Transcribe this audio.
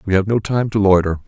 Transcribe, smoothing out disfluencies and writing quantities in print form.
We have no time to loiter.